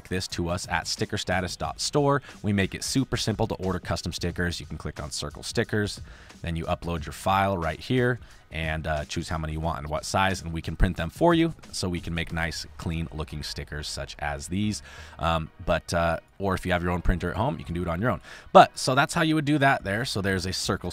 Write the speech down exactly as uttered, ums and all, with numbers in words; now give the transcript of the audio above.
this to us at sticker status dot store. We make it super simple to order custom stickers. You can click on Circle Stickers, then you upload your file right here and uh, choose how many you want and what size, and we can print them for you so we can make nice, clean looking stickers such as these. Um, but uh, or if you have your own printer at home, you can do it on your own. But so that's how you would do that there. So there's a circle